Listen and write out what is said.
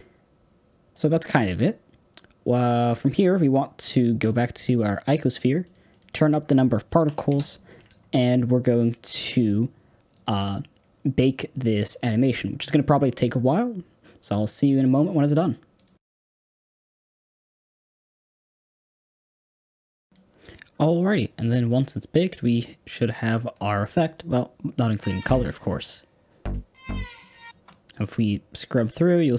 So that's kind of it. From here, we want to go back to our icosphere, turn up the number of particles, and we're going to bake this animation, which is going to probably take a while. So I'll see you in a moment when it's done. Alrighty, and then once it's baked, we should have our effect. Well, not including color, of course. If we scrub through, you'll